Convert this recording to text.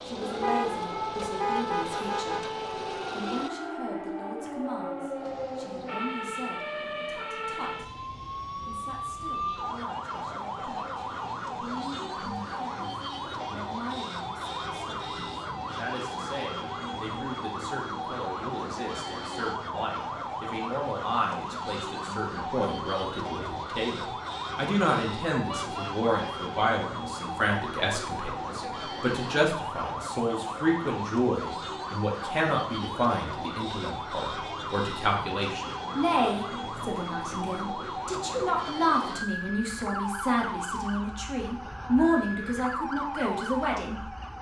She was a lazy, disobedient creature, and when she heard the Lord's commands, she had only said, "Tut, tut," and sat still in the large where she had perched, leaning on her feathers and admiring herself. That is to say, they proved that a certain color will exist in a certain light if a normal eye is placed at a certain point relatively to the table. I do not intend this as a warrant for violence and frantic escapades, but to justify the soul's frequent joy in what cannot be defined to the intellect part, or to calculation. Nay, said the nightingale, did you not laugh at me when you saw me sadly sitting on a tree, mourning because I could not go to the wedding?